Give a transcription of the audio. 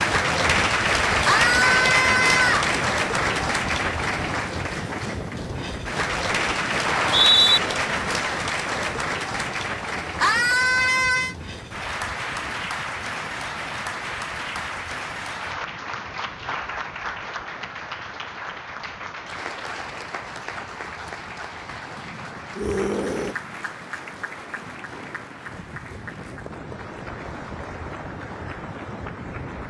(no speech)